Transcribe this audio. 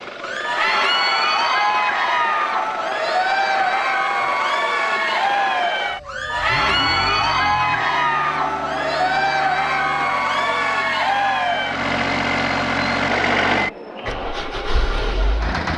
(no speech)